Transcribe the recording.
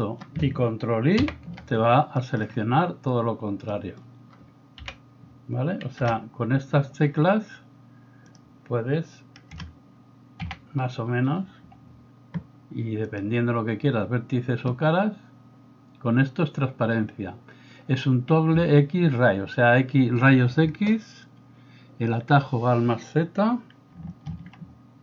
y control I te va a seleccionar todo lo contrario, ¿vale? O sea, con estas teclas puedes más o menos, y dependiendo de lo que quieras, vértices o caras. Con esto es transparencia. Es un toggle X ray, o sea, rayos X, el atajo va al más Z